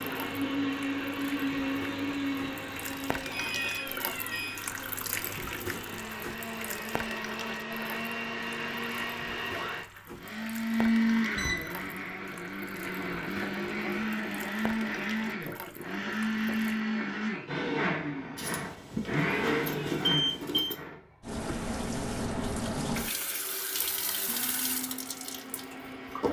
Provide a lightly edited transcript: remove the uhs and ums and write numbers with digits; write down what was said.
(no speech)